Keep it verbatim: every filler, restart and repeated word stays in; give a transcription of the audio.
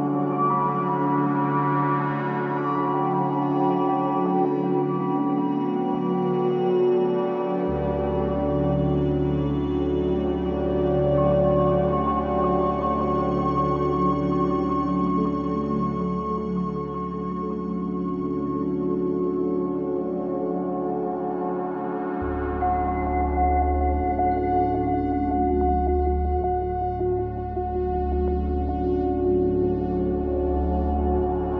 (no speech)